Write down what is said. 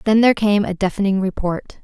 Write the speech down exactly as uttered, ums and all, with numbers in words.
Then there came a deafening report.